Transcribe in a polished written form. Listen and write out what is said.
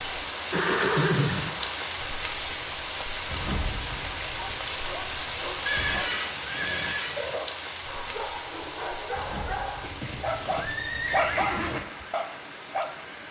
(no speech)